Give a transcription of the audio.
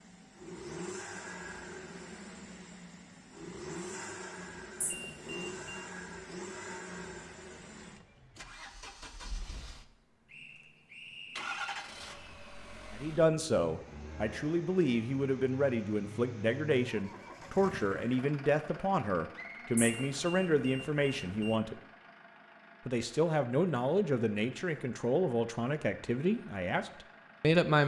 Had he done so, I truly believe he would have been ready to inflict degradation, torture, and even death upon her to make me surrender the information he wanted. But they still have no knowledge of the nature and control of Ultronic activity? I asked. Made up my